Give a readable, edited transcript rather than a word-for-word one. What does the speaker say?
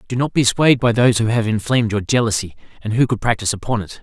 Do not be swayed by those who have inflamed your jealousy and who could practice upon it.